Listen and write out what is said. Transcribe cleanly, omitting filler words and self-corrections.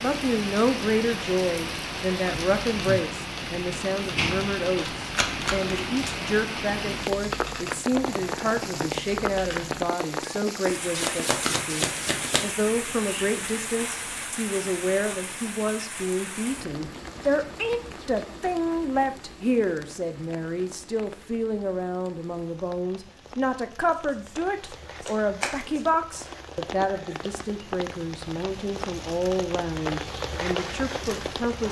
Buck knew no greater joy than that rough embrace and the sound of murmured oaths, and at each jerk back and forth, it seemed that his heart would be shaken out of his body, so great was its ecstasy, as though from a great distance he was aware that he was being beaten. "There ain't a thing left here," said Mary, still feeling around among the bones. "Not a copper doit or a baccy box, but that of the distant breakers mounting from all round, and the chirp of countless